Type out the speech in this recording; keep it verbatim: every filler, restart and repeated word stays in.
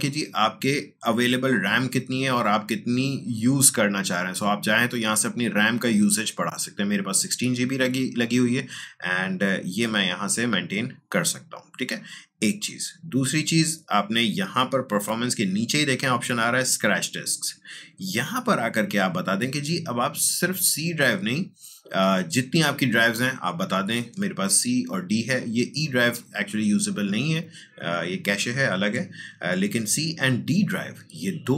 कि जी आपके available RAM कितनी है और आप कितनी यूज़ करना चाह रहे हैं। सो so, आप चाहें तो यहाँ से अपनी रैम का यूसेज बढ़ा सकते हैं। मेरे पास सिक्सटीन जी बी लगी लगी हुई है एंड ये मैं यहाँ से मेंटेन कर सकता हूँ, ठीक है। एक चीज़, दूसरी चीज़ आपने यहाँ पर परफॉर्मेंस के नीचे ही देखें ऑप्शन आ रहा है स्क्रैच डिस्क। यहाँ पर आकर के आप बता दें कि जी अब आप सिर्फ सी ड्राइव नहीं, जितनी आपकी ड्राइव्स हैं आप बता दें। मेरे पास सी और डी है, ये ई ड्राइव एक्चुअली यूजेबल नहीं है, ये कैशे है अलग है, लेकिन सी एंड डी ड्राइव ये दो